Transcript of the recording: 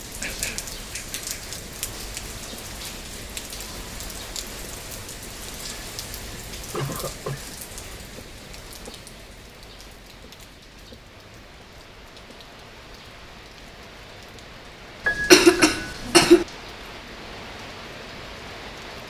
(no speech)